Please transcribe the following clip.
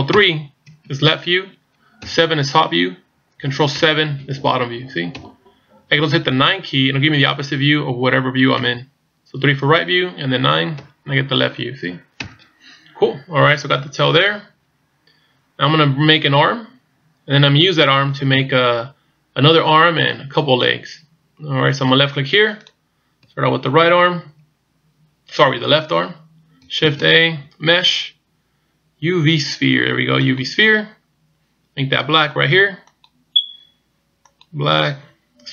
3 is left view, 7 is top view, Control 7 is bottom view. See? I can also hit the 9 key and it'll give me the opposite view of whatever view I'm in. So 3 for right view and then 9 and I get the left view. See? Cool. Alright, so I got the tail there. Now I'm going to make an arm and then I'm going to use that arm to make another arm and a couple legs. Alright, so I'm going to left click here. Start out with the right arm. Sorry, the left arm. Shift A, mesh, UV sphere. There we go, UV sphere. Make that black right here. Black.